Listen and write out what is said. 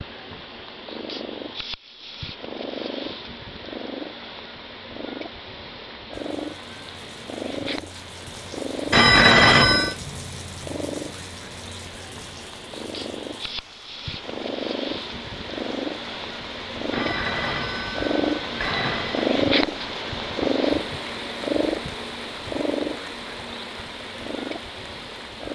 (no speech)